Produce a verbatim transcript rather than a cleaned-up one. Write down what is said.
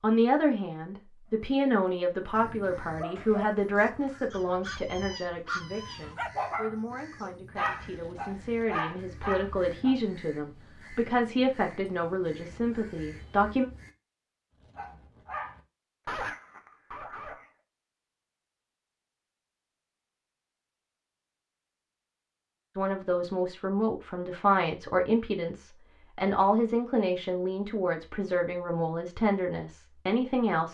On the other hand, the Piagnoni of the Popular Party, who had the directness that belongs to energetic conviction, were the more inclined to credit Tito with sincerity in his political adhesion to them, because he affected no religious sympathy. Document one of those most remote from defiance or impudence, and all his inclination leaned towards preserving Romola's tenderness. Anything else